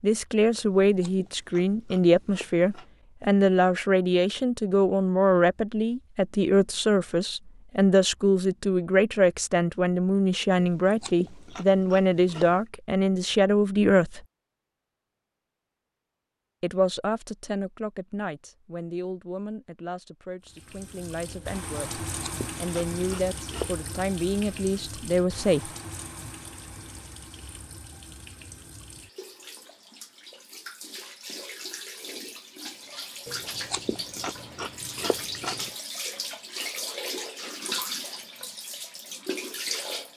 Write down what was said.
This clears away the heat screen in the atmosphere and allows radiation to go on more rapidly at the Earth's surface, and thus cools it to a greater extent when the moon is shining brightly than when it is dark and in the shadow of the Earth. It was after 10 o'clock at night when the old woman at last approached the twinkling lights of Antwerp, and they knew that, for the time being at least, they were safe.